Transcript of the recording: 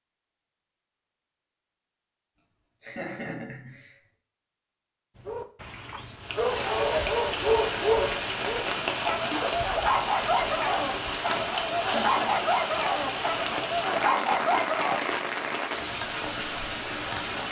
(no speech)